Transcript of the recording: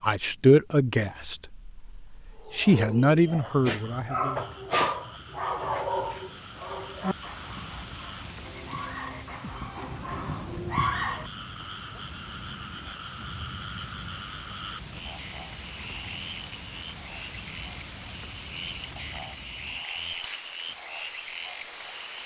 I stood aghast. She had not even heard what I had done.